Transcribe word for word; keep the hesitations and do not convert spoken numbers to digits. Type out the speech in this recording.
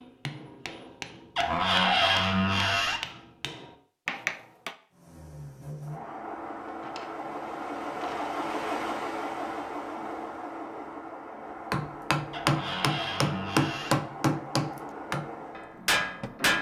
(no speech)